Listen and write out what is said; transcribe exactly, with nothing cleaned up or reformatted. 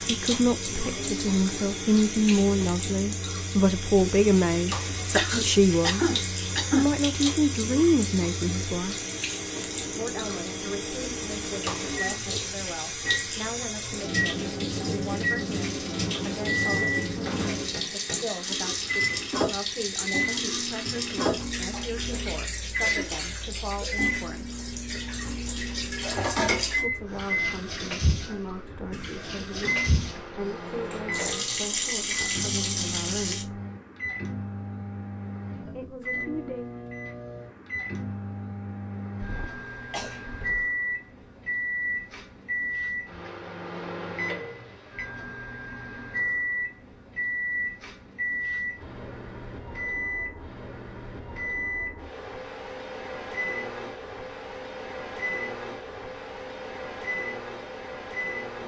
He could not picture to himself anything more lovely. But a poor beggar maid, such as she was, might not even dream of making his wife. Lord Elmwood, after receiving from his bosom his last note of farewell, now went up to Miss Milner, took one of her hands, and then saw Richard turn away, but still without speaking, while she, unable to suppress her tears, as heretofore, suffered them to fall in torrents. Such a wild countenance came onto Dorothea suddenly, and equally gracious they thought how suddenly came our own. It was a few days